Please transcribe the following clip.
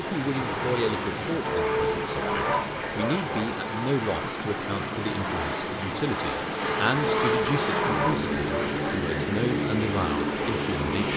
William Victoria liquid forward is inside, we need be at no loss to account for the influence of utility, and to deduce it from principles in both known and avowed in human nature.